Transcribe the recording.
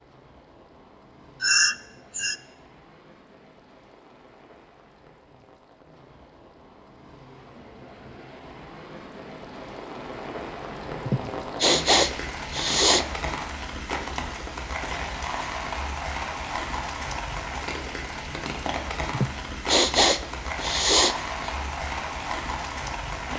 (no speech)